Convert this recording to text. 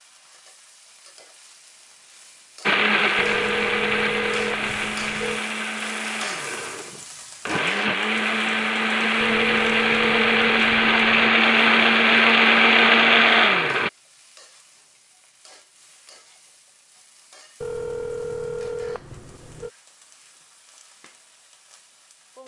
(no speech)